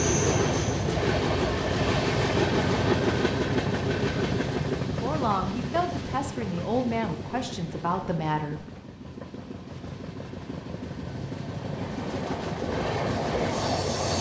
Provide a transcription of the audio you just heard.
Before long, he fell to pestering the old man with questions about the matter.